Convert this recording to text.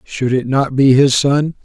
Should it not be his son?